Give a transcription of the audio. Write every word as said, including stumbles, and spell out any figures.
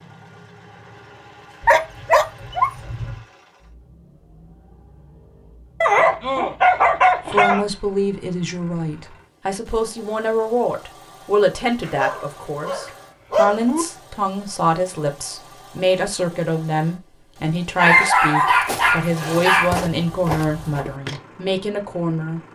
So I must believe it is your right. I suppose you want a reward. We'll attend to that, of course. Carlin's tongue sought his lips, made a circuit of them, and he tried to speak, but his voice was an incoherent muttering. Making a corner,